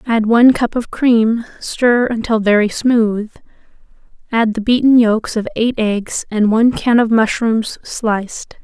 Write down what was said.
Add 1 cup of cream, stir until very smooth. Add the beaten yolks of 8 eggs and 1 can of mushrooms sliced.